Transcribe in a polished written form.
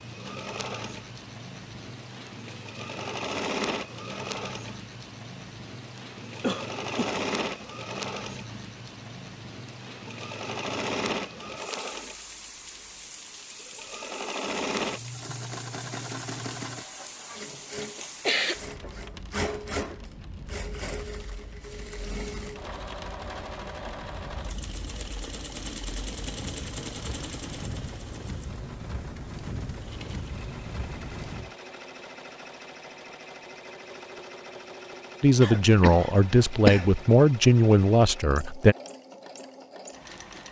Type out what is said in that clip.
These of the General are displayed with more genuine luster than